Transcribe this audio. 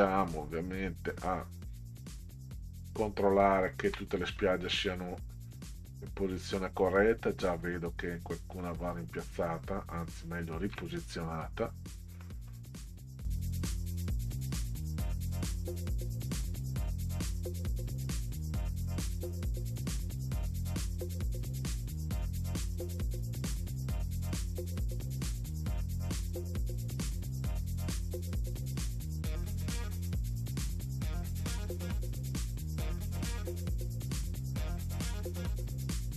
ovviamente a controllare che tutte le spiagge siano in posizione corretta. Già vedo che qualcuna va rimpiazzata, anzi meglio riposizionata.